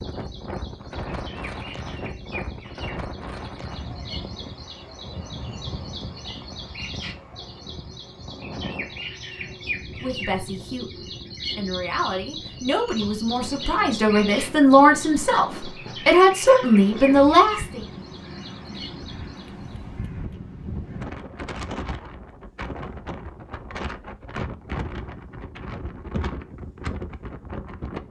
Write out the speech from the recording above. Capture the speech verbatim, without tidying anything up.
With Bessie Hugh. In reality, nobody was more surprised over this than Lawrence himself. It had certainly been the last thing.